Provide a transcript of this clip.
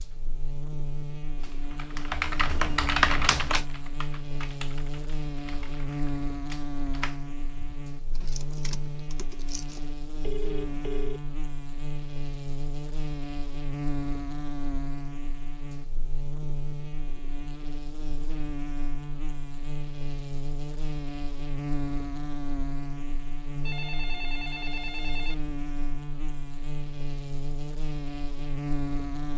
(no speech)